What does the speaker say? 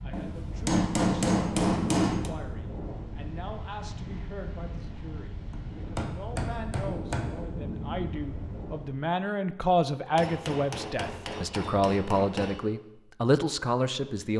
I have obtruded the inquiry, and now asked to be heard by this jury. Because no man knows more than I do of the manner and cause of Agatha Webb's death. Mr. Crawley apologetically, a little scholarship is the